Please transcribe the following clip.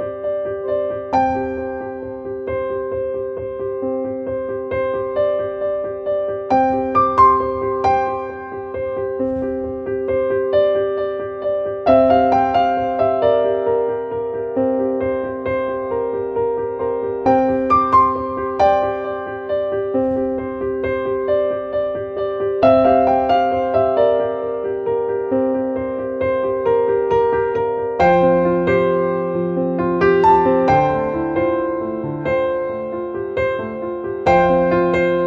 (no speech)